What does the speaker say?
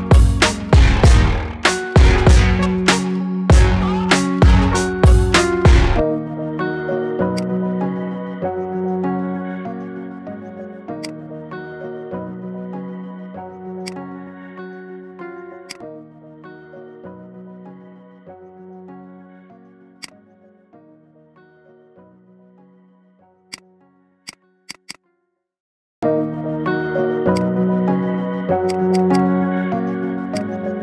(no speech)